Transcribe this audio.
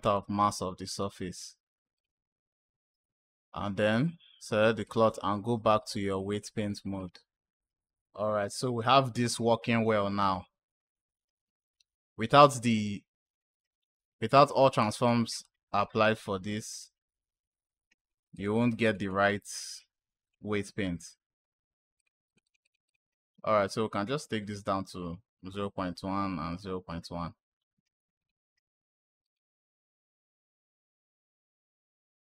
vector of mass of the surface. And then select the cloth and go back to your weight paint mode. Alright, so we have this working well now. Without all transforms applied for this, you won't get the right weight paint. Alright, so we can just take this down to 0.1 and 0.1.